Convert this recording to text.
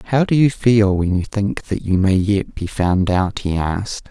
"How do you feel when you think that you may yet be found out?" he asked.